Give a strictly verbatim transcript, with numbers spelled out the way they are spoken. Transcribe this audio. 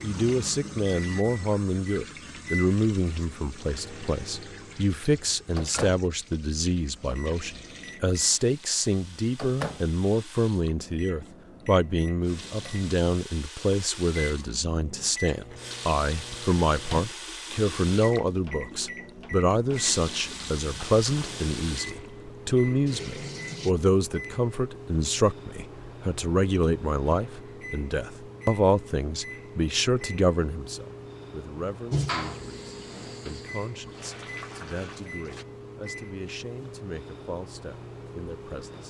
You do a sick man more harm than good in removing him from place to place. You fix and establish the disease by motion. As stakes sink deeper and more firmly into the earth by being moved up and down in the place where they are designed to stand. I, for my part, care for no other books, but either such as are pleasant and easy to amuse me, or those that comfort and instruct me how to regulate my life and death. Of all things, be sure to govern himself with reverence to his reason and conscience to that degree as to be ashamed to make a false step in their presence.